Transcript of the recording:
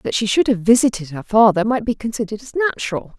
That she should have visited her father might be considered as natural.